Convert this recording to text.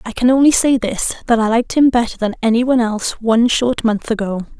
I can only say this, that I liked him better than anyone else one short month ago.